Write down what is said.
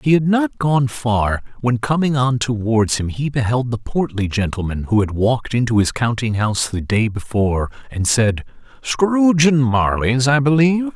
He had not gone far when, coming on towards him, he beheld the portly gentleman who had walked into his counting-house the day before, and said, "Scrooge and Marley's, I believe?"